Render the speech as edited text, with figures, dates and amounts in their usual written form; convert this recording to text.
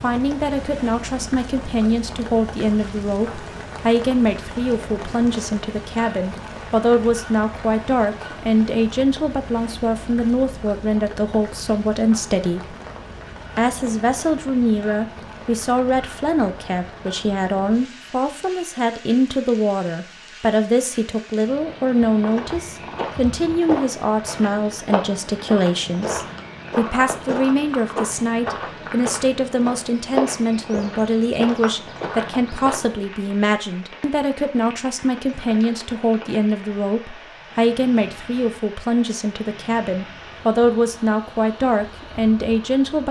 Finding that I could now trust my companions to hold the end of the rope, I again made 3 or 4 plunges into the cabin, although it was now quite dark, and a gentle but long swell from the northward rendered the hulk somewhat unsteady. As his vessel drew nearer, we saw a red flannel cap, which he had on, fall from his head into the water, but of this he took little or no notice, continuing his odd smiles and gesticulations. We passed the remainder of this night in a state of the most intense mental and bodily anguish that can possibly be imagined. That I could now trust my companions to hold the end of the rope, I again made 3 or 4 plunges into the cabin, although it was now quite dark, and a gentle